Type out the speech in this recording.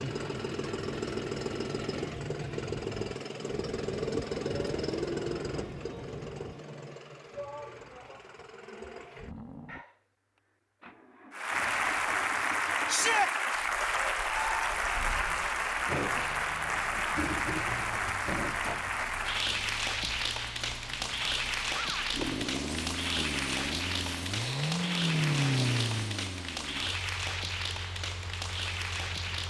(no speech)